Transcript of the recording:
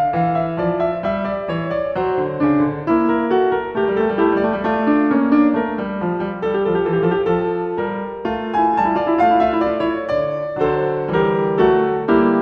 (no speech)